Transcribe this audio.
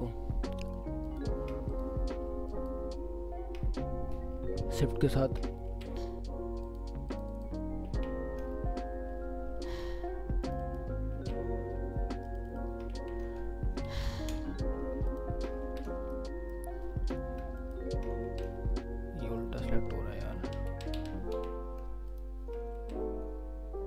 Shift के साथ ये उल्टा सेलेक्ट हो रहा है यार।